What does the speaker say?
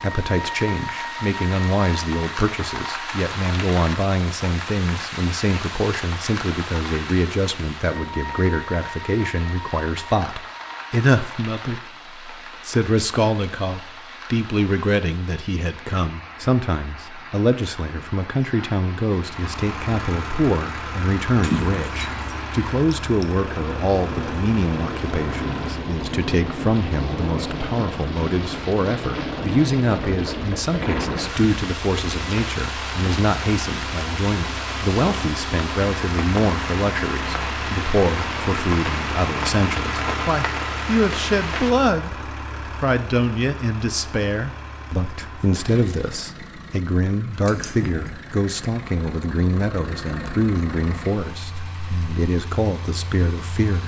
Appetites change, making unwise the old purchases, yet men go on buying the same things in the same proportion simply because a readjustment that would give greater gratification requires thought. "Enough, mother," said Raskolnikov, deeply regretting that he had come. Sometimes a legislator from a country town goes to the state capital poor and returns rich. To close to a worker all the menial occupations is to take from him the most powerful motives for effort. The using up is, in some cases, due to the forces of nature, and is not hastened by enjoyment. The wealthy spend relatively more for luxuries, the poor for food and other essentials. "Why, you have shed blood!" cried Donia in despair. But instead of this, a grim, dark figure goes stalking over the green meadows and through the green forest. It is called the Spirit of Fear.